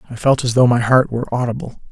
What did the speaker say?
I felt as though my heart were audible.